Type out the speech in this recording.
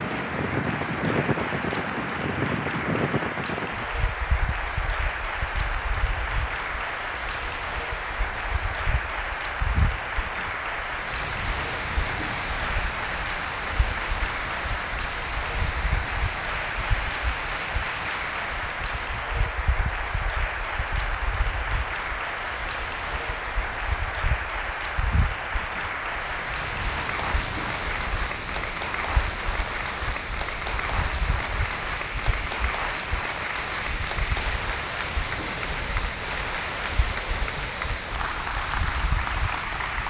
(no speech)